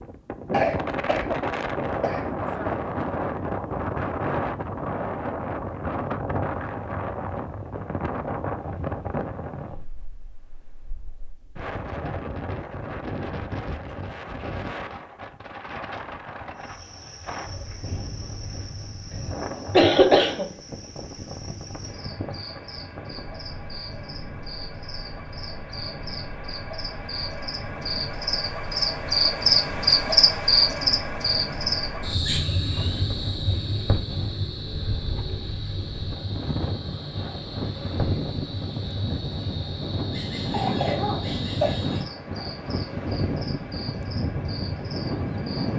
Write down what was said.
(no speech)